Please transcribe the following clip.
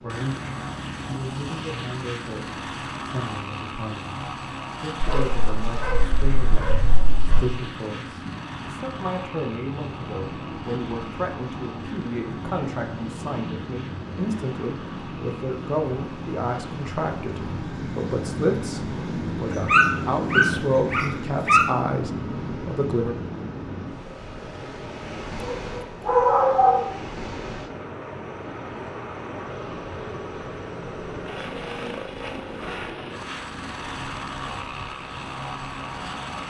Right? You didn't get members of someone of the party. This choice is a much favorable sticky choice. Except my attorney 8 months ago, when you were threatened to repudiate the contract you signed with me instantly with the eyes contracted. But what slits? Look out the swirl from the cat's eyes of the glitter.